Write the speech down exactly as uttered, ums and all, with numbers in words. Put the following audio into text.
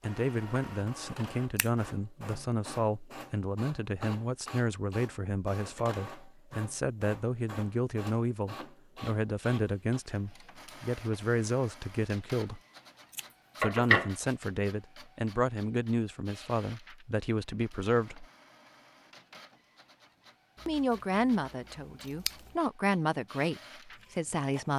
And David went thence, and came to Jonathan, the son of Saul, and lamented to him what snares were laid for him by his father, and said that though he had been guilty of no evil, nor had offended against him, yet he was very zealous to get him killed. So Jonathan sent for David, and brought him good news from his father, that he was to be preserved. I mean your grandmother told you, not Grandmother Great, said Sally's mother.